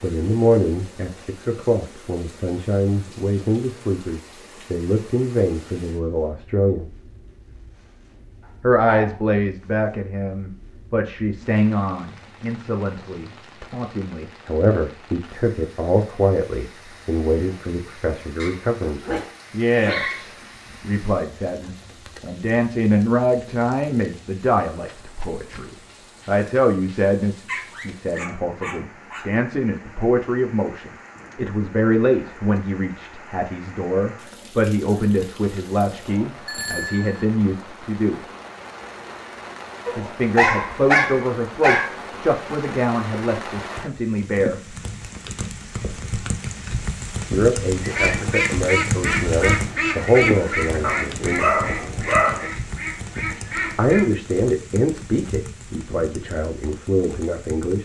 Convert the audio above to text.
But in the morning, at 6 o'clock, when the sunshine wakened the sleepers, they looked in vain for the little Australian. Her eyes blazed back at him, but she sang on, insolently, tauntingly. However, he took it all quietly and waited for the professor to recover himself. "Yes," replied Sadness, "and dancing and ragtime is the dialect of poetry. I tell you, Sadness," he said impulsively, "dancing is the poetry of motion." It was very late when he reached Hattie's door, but he opened it with his latchkey, as he had been used to do. His fingers had closed over her throat, just where the gown had left her temptingly bare. Europe, Asia, Africa, America, Oceania, the whole world belongs to me. I understand it and speak it, replied the child in fluent enough English